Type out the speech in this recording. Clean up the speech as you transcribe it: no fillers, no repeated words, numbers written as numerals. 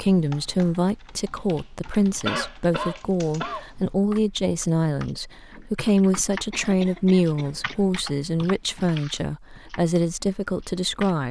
kingdoms to invite to court the princes, both of Gaul and all the adjacent islands, who came with such a train of mules, horses, and rich furniture as it is difficult to describe.